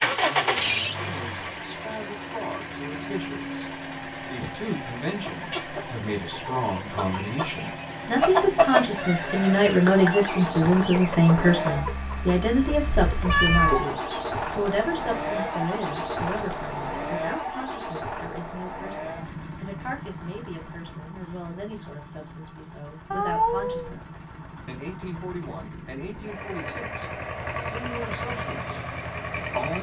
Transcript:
Humans strive far for efficiency. These two conventions have made a strong combination. Nothing but consciousness can unite remote existences into the same person. The identity of substance will not do. For whatever substance there is, however permanent, without consciousness there is no person. And a carcass may be a person, as well as any sort of substance be so, without consciousness. In 1841 and 1846, a similar substance, falling